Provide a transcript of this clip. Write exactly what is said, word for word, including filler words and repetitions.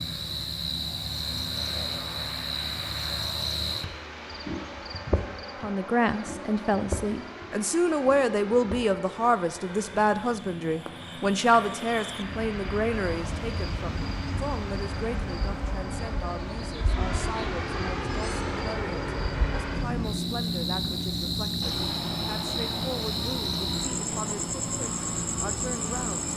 on the grass and fell asleep. And soon aware they will be of the harvest of this bad husbandry, when shall the tares complain the granary is taken from them. Song that is greatly doth transcend our muses, our sirens and those dulcet clarions, as primal splendor that which is reflected. That straightforward moon with feet upon his footprints are turned round.